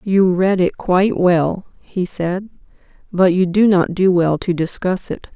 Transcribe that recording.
"You read it quite well," he said, "but you do not do well to discuss it.